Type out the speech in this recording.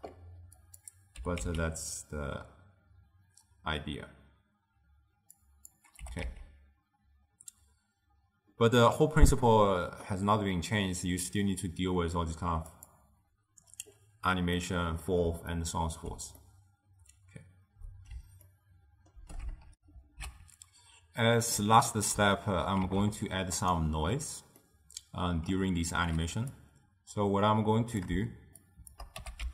but that's the idea. Okay. But the whole principle has not been changed. You still need to deal with all this kind of animation, forth, and so on and so forth. Okay. As last step, I'm going to add some noise during this animation. So what I'm going to do